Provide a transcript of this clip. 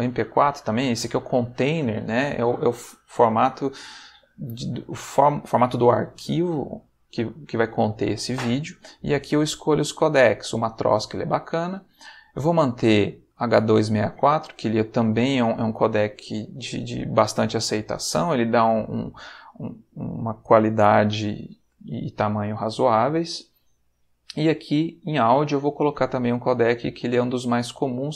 MP4 também, esse aqui é o container, né? É o formato do arquivo que vai conter esse vídeo. E aqui eu escolho os codecs. O Matroska, ele é bacana. Eu vou manter H264, que ele também é um codec de bastante aceitação. Ele dá uma qualidade e tamanho razoáveis. E aqui em áudio eu vou colocar também um codec que ele é um dos mais comuns,